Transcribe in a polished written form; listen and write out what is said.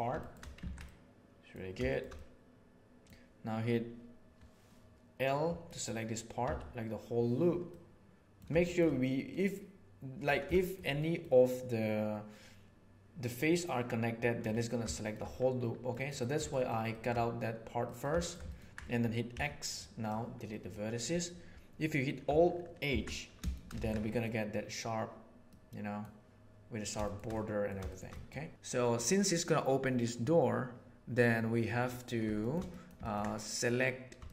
part. It's really good. Now hit L to select this part, like the whole loop. Make sure if any of the face are connected, then it's gonna select the whole loop. Okay, so that's why I cut out that part first and then hit X. Now delete the vertices. If you hit Alt H, then we're gonna get that sharp, you know, with a sharp border and everything. Okay, so since it's gonna open this door, then we have to select